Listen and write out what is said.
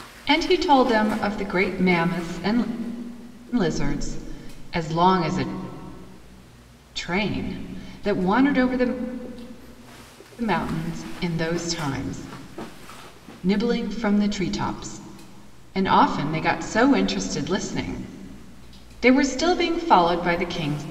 And he told them of the great mammoths and lizards, as long as a train, that wandered over the mountains in those times, nibbling from the treetops. And often they got so interested listening, they were still being followed by the king's